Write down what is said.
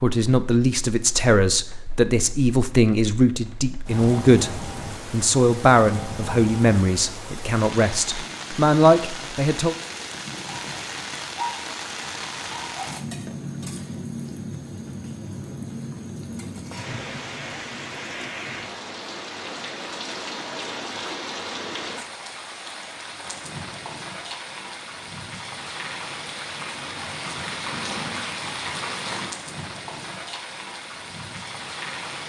For it is not the least of its terrors that this evil thing is rooted deep in all good. In soil barren of holy memories, it cannot rest. Manlike, they had told...